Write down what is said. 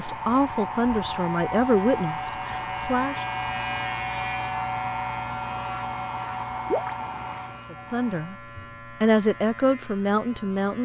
most awful thunderstorm I ever witnessed. Flash of thunder, and as it echoed from mountain to mountain,